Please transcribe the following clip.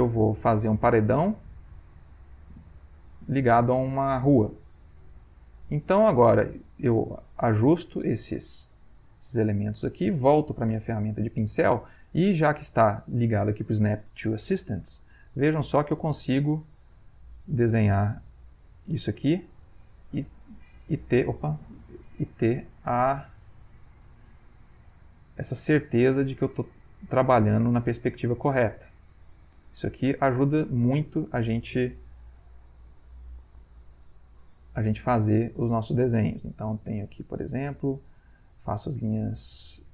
eu vou fazer um paredão ligado a uma rua. Então agora eu ajusto esses elementos aqui, volto para a minha ferramenta de pincel e já que está ligado aqui para o Snap to Assistance, vejam só que eu consigo desenhar isso aqui e ter essa certeza de que eu estou trabalhando na perspectiva correta. Isso aqui ajuda muito a gente fazer os nossos desenhos. Então tenho aqui, por exemplo, faço as linhas